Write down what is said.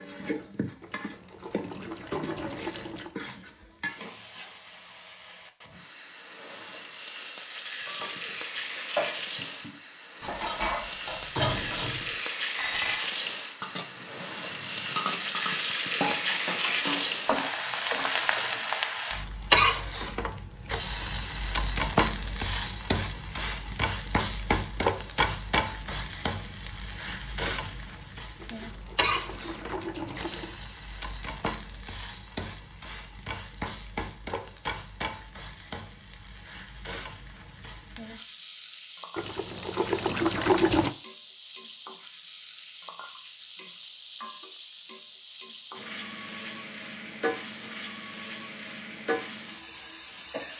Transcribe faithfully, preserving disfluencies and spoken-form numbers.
(no speech)